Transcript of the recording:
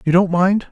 You don't mind?